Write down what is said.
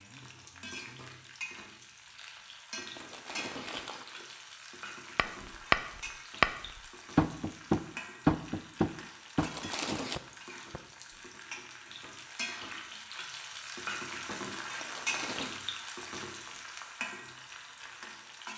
(no speech)